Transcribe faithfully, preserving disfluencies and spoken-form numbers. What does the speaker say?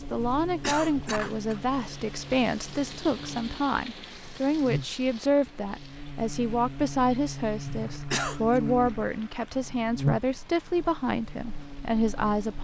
The lawn at Gardencourt was a vast expanse. This took some time, during which she observed that, as he walked beside his hostess, Lord Warburton kept his hands rather stiffly behind him, and his eyes upon her.